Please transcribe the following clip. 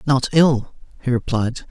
"Not ill," he replied.